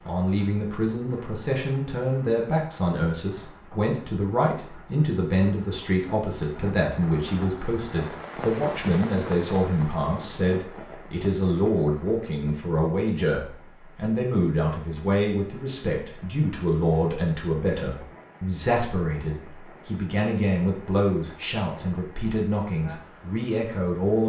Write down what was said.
On leaving the prison, the procession turned their backs on Ursus, went to the right, into the bend of the street opposite to that in which he was posted. The watchmen, as they saw him pass, said, "It is a lord walking for a wager," and they moved out of his way with the respect due to a lord and to a better. Exasperated, he began again with blows, shouts, and repeated knockings, re-echoed all